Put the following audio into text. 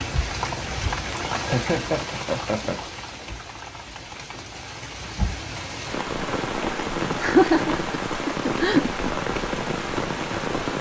(no speech)